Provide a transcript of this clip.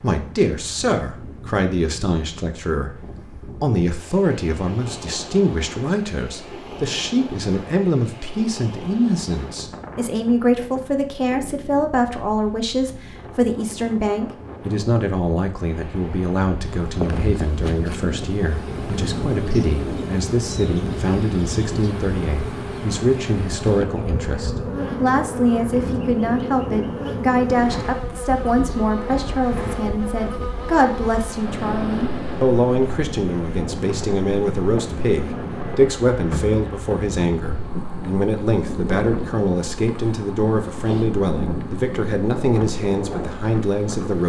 "My dear sir," cried the astonished lecturer, "on the authority of our most distinguished writers, the sheep is an emblem of peace and innocence." "Is Amy grateful for the care," said Philip, "after all her wishes for the Eastern Bank?" "It is not at all likely that you will be allowed to go to New Haven during your first year, which is quite a pity, as this city, founded in 1638, is rich in historical interest." Lastly, as if he could not help it, Guy dashed up the step once more, pressed Charles's hand, and said, "God bless you, Charlie." No law in Christendom against basting a man with a roast pig. Dick's weapon failed before his anger, and when at length the battered colonel escaped into the door of a friendly dwelling, the victor had nothing in his hands but the hind legs of the